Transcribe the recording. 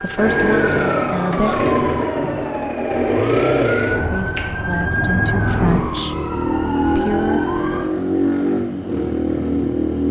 The first words were Arabic. Voice lapsed into French.